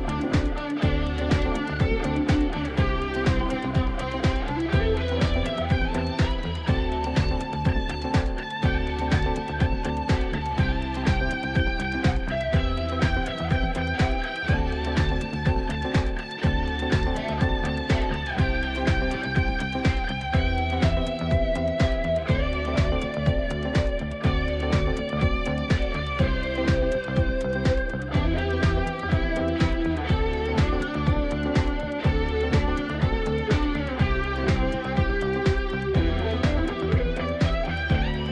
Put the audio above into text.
(no speech)